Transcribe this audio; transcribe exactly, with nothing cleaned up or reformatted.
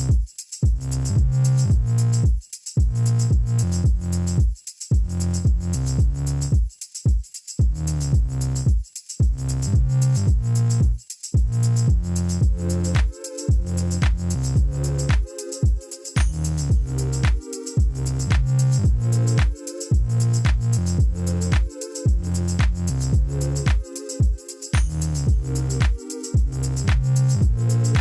(no speech)